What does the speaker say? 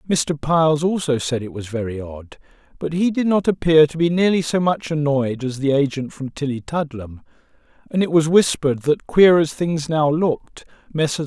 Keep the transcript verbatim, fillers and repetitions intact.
Mister Piles also said it was very odd, but he did not appear to be nearly so much annoyed as the agent from Tillietudlem, and it was whispered that, queer as things now looked, Messrs